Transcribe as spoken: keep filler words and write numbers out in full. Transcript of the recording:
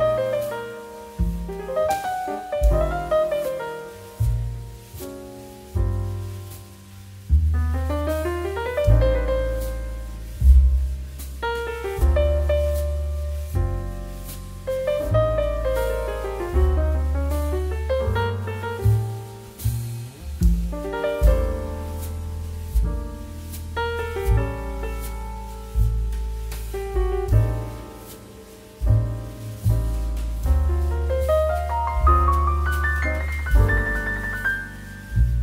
(no speech)